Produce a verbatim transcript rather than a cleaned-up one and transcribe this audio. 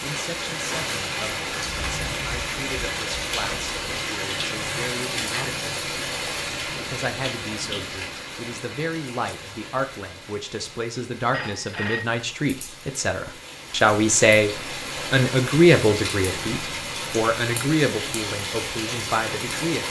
In section seven of this discussion, I treated of this flask material so very inadequately. Because I had to be so brief. It is the very light of the arc lamp which displaces the darkness of the midnight street, et cetera. Shall we say, an agreeable degree of heat, or an agreeable feeling occasioned by the degree of